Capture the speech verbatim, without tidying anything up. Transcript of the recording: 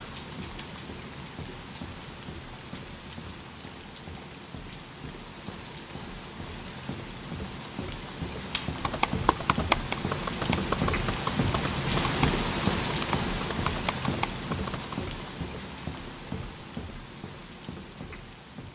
(no speech)